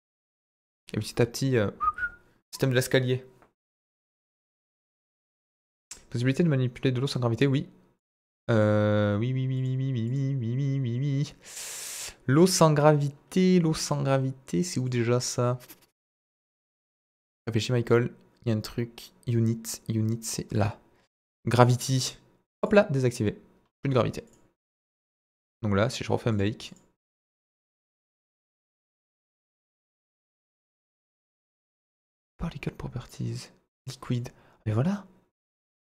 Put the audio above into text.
Et petit à petit, système de l'escalier. Possibilité de manipuler de l'eau sans gravité, oui. Oui. L'eau sans gravité, c'est où déjà ça? Réfléchis Michael, il y a un truc, unit c'est là. Gravity, hop là, désactivé, plus de gravité. Donc là, si je refais un bake. Particle properties, liquid, mais voilà.